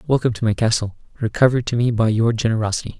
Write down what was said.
Welcome to my castle, recovered to me by your generosity.